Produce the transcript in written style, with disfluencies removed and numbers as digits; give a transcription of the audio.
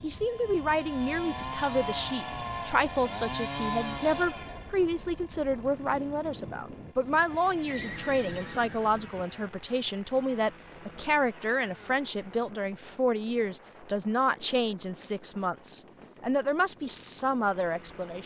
He seemed to be riding merely to cover the sheep, trifles such as he had never previously considered worth writing letters about. But my long years of training in psychological interpretation told me that a character and a friendship built during 40 years does not change in 6 months, and that there must be some other explanation.